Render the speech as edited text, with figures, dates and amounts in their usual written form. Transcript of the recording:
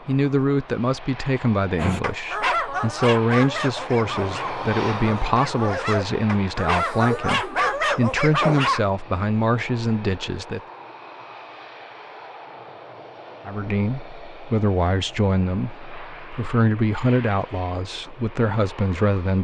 He knew the route that must be taken by the English, and so arranged his forces that it would be impossible for his enemies to outflank him, entrenching himself behind marshes and ditches that Aberdeen, where their wives joined them, preferring to be hunted outlaws with their husbands rather than